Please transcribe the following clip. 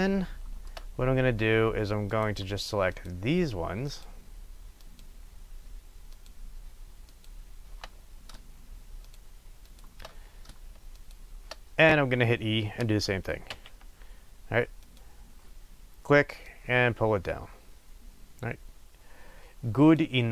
Then what I'm going to do is I'm going to just select these ones. And I'm going to hit E and do the same thing. All right. Click and pull it down. All right. Good enough.